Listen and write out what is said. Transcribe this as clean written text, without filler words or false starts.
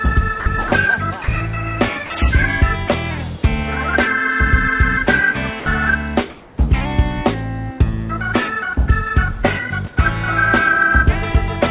(no speech)